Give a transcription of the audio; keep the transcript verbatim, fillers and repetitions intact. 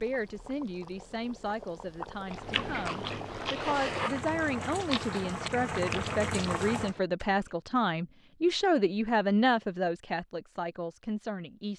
bear to send you these same cycles of the times to come, because, desiring only to be instructed respecting the reason for the Paschal time, you show that you have enough of those Catholic cycles concerning Easter.